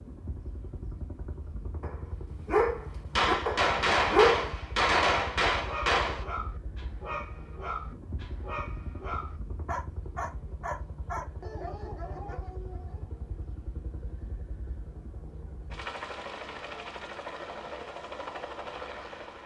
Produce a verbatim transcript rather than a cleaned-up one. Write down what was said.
(no speech)